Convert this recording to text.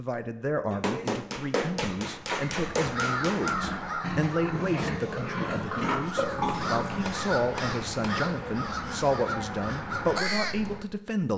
divided their army into 3 companies and took as many roads, and laid waste the country of the Hebrews, while King Saul and his son Jonathan saw what was done, but were not able to defend the